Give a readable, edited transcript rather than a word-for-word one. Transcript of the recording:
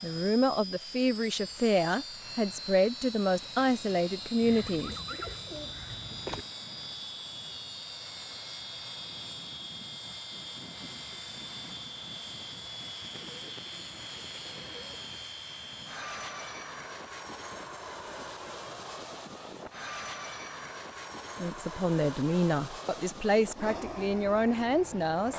The rumour of the feverish affair had spread to the most isolated communities. It's upon their demeanour. Got this place practically in your own hands now,